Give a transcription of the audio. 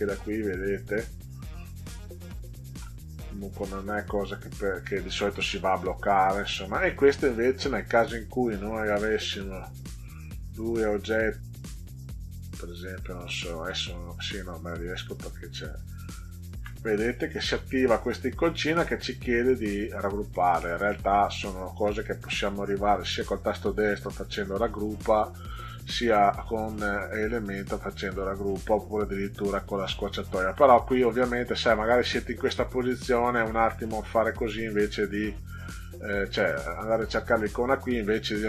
da qui vedete comunque non è cosa che di solito si va a bloccare, insomma. E questo invece nel caso in cui noi avessimo due oggetti, per esempio, non so, adesso sì, non me ne riesco perché c'è, vedete che si attiva questa iconcina che ci chiede di raggruppare. In realtà sono cose che possiamo arrivare sia col tasto destro facendo raggruppa, sia con elemento facendo raggruppa, oppure addirittura con la squarciatoia. Però qui ovviamente, se magari siete in questa posizione, un attimo fare così invece di cioè andare a cercare l'icona qui invece di